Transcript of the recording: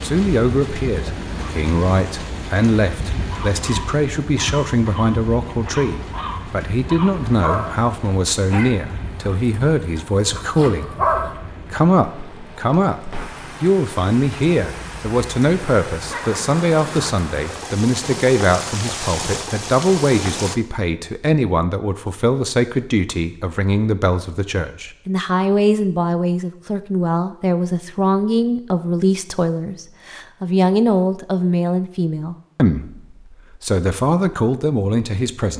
Soon the ogre appeared, looking right and left, lest his prey should be sheltering behind a rock or tree. But he did not know Halfman was so near till he heard his voice calling, "Come up, come up, you'll find me here." It was to no purpose that Sunday after Sunday the minister gave out from his pulpit that double wages would be paid to anyone that would fulfill the sacred duty of ringing the bells of the church. In the highways and byways of Clerkenwell there was a thronging of released toilers, of young and old, of male and female. So the father called them all into his presence.